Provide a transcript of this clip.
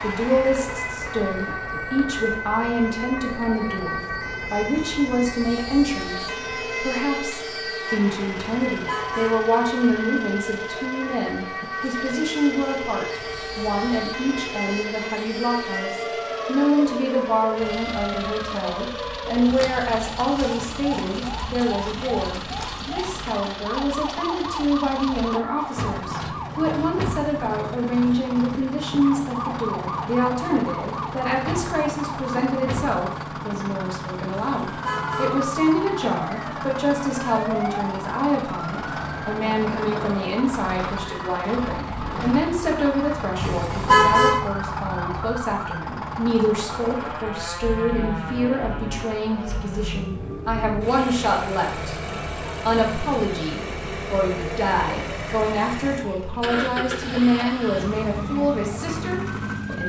The duellists stood, each with eye intent upon the door, by which he was to make entrance, perhaps into eternity. They were watching the movements of two men whose positions were apart, one at each end of the heavy blockhouse, known to be the bar-room of the hotel, and where, as already stated, there was a door. This, however, was attended to by the younger officers, who at once set about arranging the conditions of the duel. The alternative that at this crisis presented itself was never spoken aloud. It was standing ajar, but just as Calhoun turned his eye upon it, a man coming from the inside pushed it wide open, and then stepped over the threshold with the gallant Burse following close after him. Neither spoke or stirred in fear of betraying his position. "I have one shot left. An apology, or you die." Going after to apologize to the man who has made a fool of his sister and